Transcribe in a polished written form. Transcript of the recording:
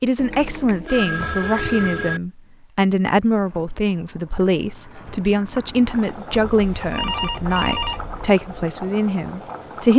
It is an excellent thing for ruffianism and an admirable thing for the police to be on such intimate juggling terms with the night taking place within him. To